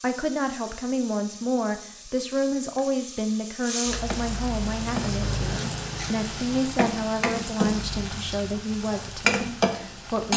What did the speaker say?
I could not help coming once more. This room has always been the kernel of my home. I have no change." Next thing they said, however, obliged him to show that he was a Tillman, for it was